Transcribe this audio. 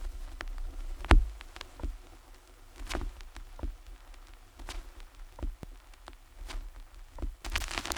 (no speech)